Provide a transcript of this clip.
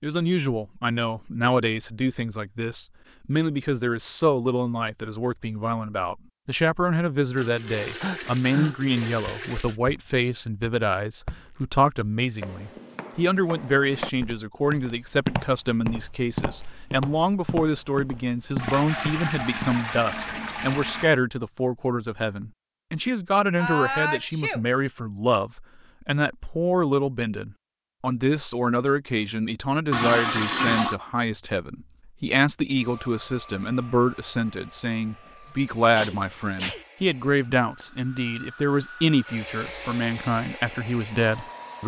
It was unusual, I know, nowadays to do things like this, mainly because there is so little in life that is worth being violent about. The chaperone had a visitor that day, a man in green and yellow, with a white face and vivid eyes, who talked amazingly. He underwent various changes according to the accepted custom in these cases, and long before this story begins, his bones even had become dust, and were scattered to the four quarters of heaven. And she has got it into her head that she must marry for love, and that poor little Bindon. On this or another occasion, Etana desired to ascend to highest heaven. He asked the eagle to assist him, and the bird assented, saying, "Be glad, my friend." He had grave doubts, indeed, if there was any future for mankind after he was dead.